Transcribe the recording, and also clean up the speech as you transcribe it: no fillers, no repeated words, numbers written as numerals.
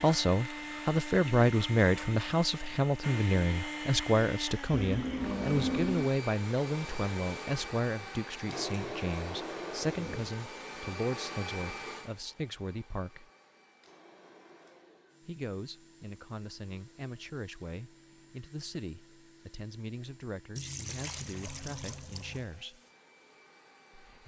Also, how the fair bride was married from the house of Hamilton Veneering, Esquire of Stucconia, and was given away by Melvin Twemlow, Esquire of Duke Street, St. James, second cousin to Lord Snigsworth of Snigsworthy Park. He goes, in a condescending, amateurish way, into the city, attends meetings of directors, and has to do with traffic in shares.